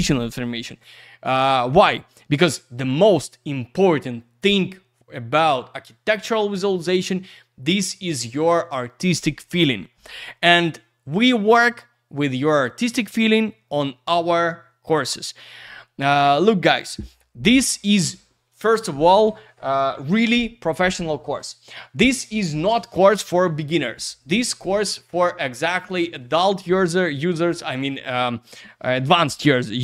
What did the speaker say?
information. Why? Because the most important thing about architectural visualization, this is your artistic feeling. And we work with your artistic feeling on our courses. Look guys, this is first of all really professional course. This is not course for beginners. This course for exactly adult users, I mean advanced users.